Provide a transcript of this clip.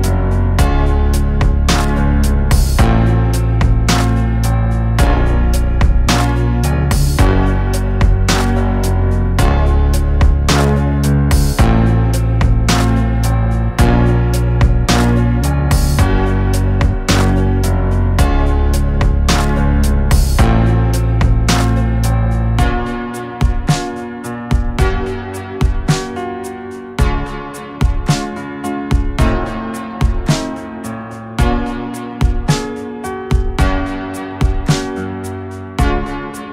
(no speech)